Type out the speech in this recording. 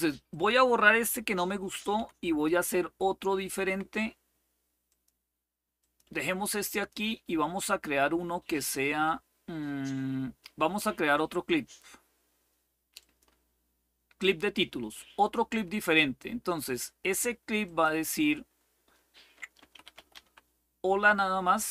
Entonces voy a borrar este que no me gustó y voy a hacer otro diferente. Dejemos este aquí y vamos a crear uno que sea... vamos a crear otro clip. Clip de títulos. Otro clip diferente. Entonces ese clip va a decir... Hola nada más.